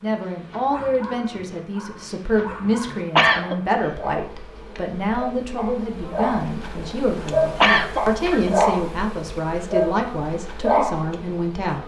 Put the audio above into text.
Never in all their adventures had these superb miscreants been in better plight. But now the trouble had begun, and she was going to D'Artagnan, seeing Athos rise, did likewise, took his arm, and went out.